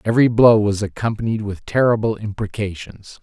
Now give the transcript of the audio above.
Every blow was accompanied with terrible imprecations.